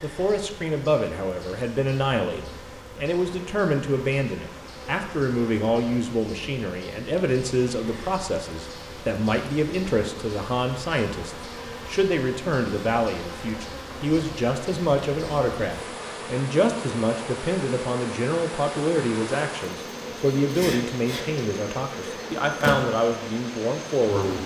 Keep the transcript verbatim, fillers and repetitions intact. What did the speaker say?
The forest screen above it, however, had been annihilated, and it was determined to abandon it, after removing all usable machinery and evidences of the processes that might be of interest to the Han scientists should they return to the valley in the future. He was just as much of an autocrat, and just as much depended upon the general popularity of his actions for the ability to maintain his autocracy. I found that I was being borne forward